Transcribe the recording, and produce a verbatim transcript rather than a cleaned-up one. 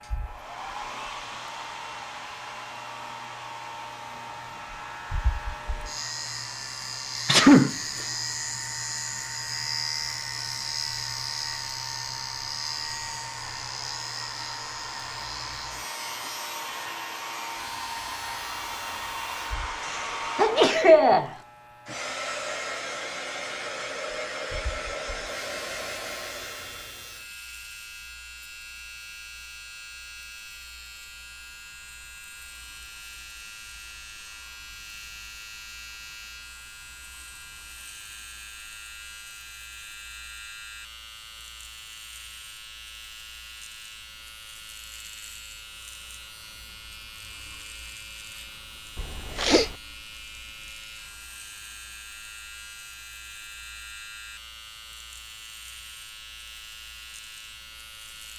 Yeah.